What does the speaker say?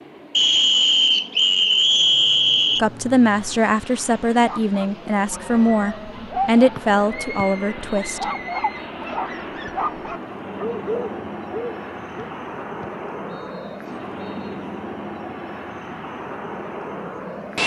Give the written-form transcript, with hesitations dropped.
Up to the master after supper that evening and asked for more, and it fell to Oliver Twist.